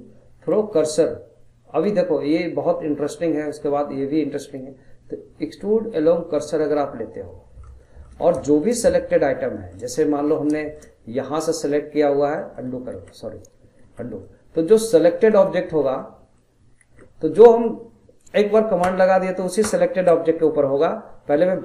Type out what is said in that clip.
Throw cursor, अभी देखो ये बहुत इंटरेस्टिंग है, उसके बाद ये भी इंटरेस्टिंग है। तो एक्सट्रूड अलोंग कर्सर अगर आप लेते हो और जो भी सिलेक्टेड आइटम है, जैसे मान लो हमने यहां से सिलेक्ट किया हुआ है, अंडू करो, सॉरी अंडू, तो जो सिलेक्टेड ऑब्जेक्ट होगा, तो जो हम एक बार कमांड लगा दिए तो उसी सिलेक्टेड ऑब्जेक्ट के ऊपर होगा। पहले मैं